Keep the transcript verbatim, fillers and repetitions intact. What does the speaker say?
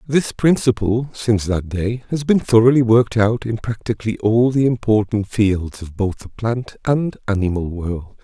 This principle, since that day, has been thoroughly worked out in practically all the important fields of both the plant and animal world.